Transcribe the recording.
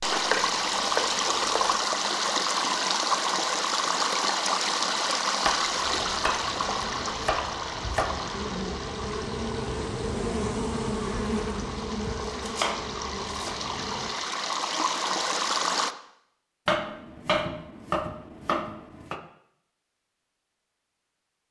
(no speech)